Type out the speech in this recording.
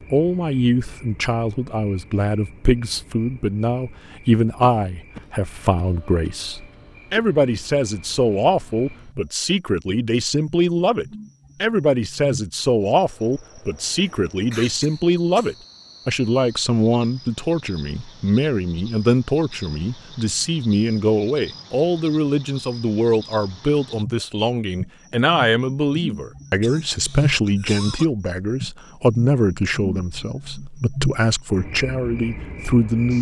All my youth and childhood I was glad of pig's food, but now even I have found grace. Everybody says it's so awful, but secretly they simply love it. Everybody says it's so awful, but secretly they simply love it. I should like someone to torture me, marry me and then torture me, deceive me and go away. All the religions of the world are built on this longing, and I am a believer. Beggars, especially genteel beggars, ought never to show themselves, but to ask for charity through the news.